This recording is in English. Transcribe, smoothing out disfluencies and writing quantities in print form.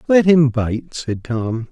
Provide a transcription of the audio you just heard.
"Let him bite," said Tom.